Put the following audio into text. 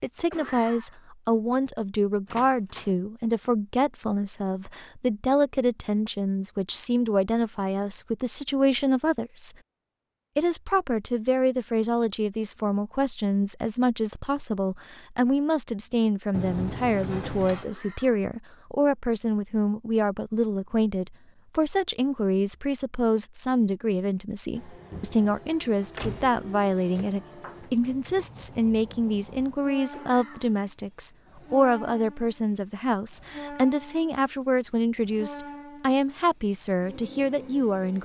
It signifies a want of due regard to, and a forgetfulness of, the delicate attentions which seem to identify us with the situation of others. It is proper to vary the phraseology of these formal questions as much as possible, and we must abstain from them entirely towards a superior, or a person with whom we are but little acquainted, for such inquiries presuppose some degree of intimacy, resting our interest without violating etiquette. It consists in making these inquiries of the domestics, or of other persons of the house, and of saying afterwards when introduced, "I am happy, sir, to hear that you are in